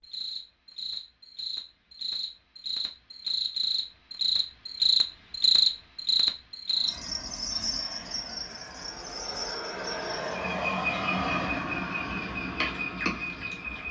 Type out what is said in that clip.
(no speech)